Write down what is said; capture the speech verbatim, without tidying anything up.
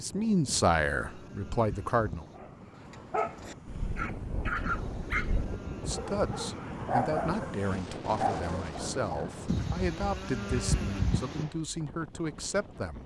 "This means, sire," replied the cardinal. "Studs, and that not daring to offer them myself, I adopted this means of inducing her to accept them."